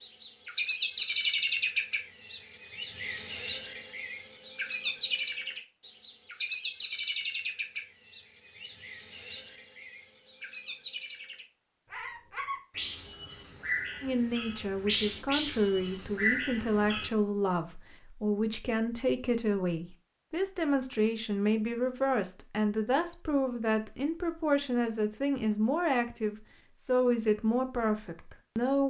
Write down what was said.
In nature which is contrary to this intellectual love, or which can take it away. This demonstration may be reversed, and thus prove that in proportion as a thing is more active, so is it more perfect. No